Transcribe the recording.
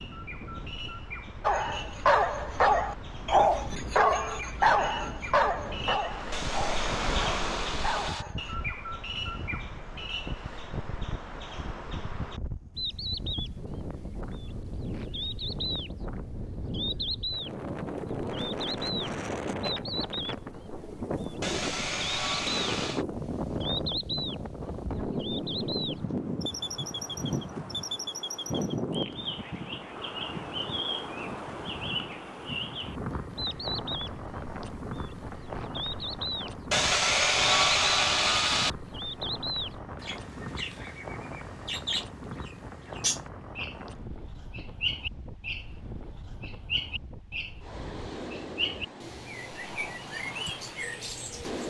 (no speech)